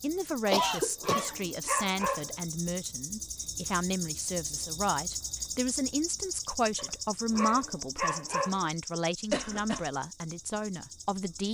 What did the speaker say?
In the voracious history of Sandford and Merton, if our memory serves us aright, there is an instance quoted of remarkable presence of mind relating to an umbrella and its owner, of the